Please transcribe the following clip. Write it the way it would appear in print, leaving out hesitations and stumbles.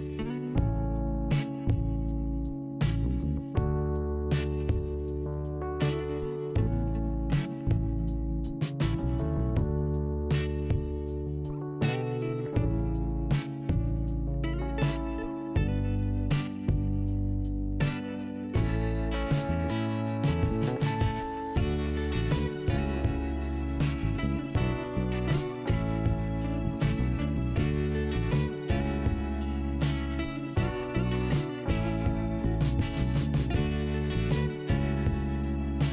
(no speech)